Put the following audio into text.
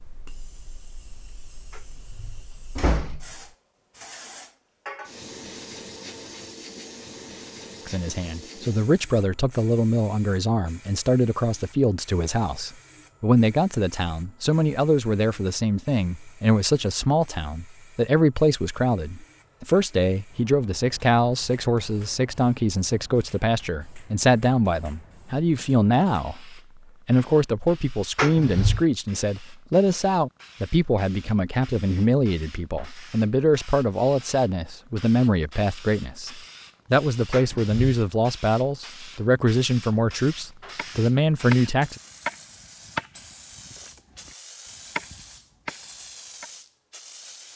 In his hand. So the rich brother took the little mill under his arm and started across the fields to his house. But when they got to the town, so many others were there for the same thing, and it was such a small town that every place was crowded. The first day, he drove the 6 cows, 6 horses, 6 donkeys, and 6 goats to pasture, and sat down by them. "How do you feel now?" And of course the poor people screamed and screeched and said, "Let us out!" The people had become a captive and humiliated people, and the bitterest part of all its sadness was the memory of past greatness. That was the place where the news of lost battles, the requisition for more troops, the demand for new tactics,